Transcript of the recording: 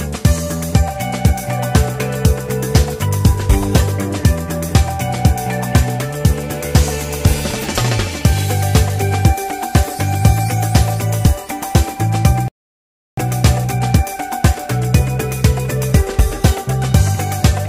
(no speech)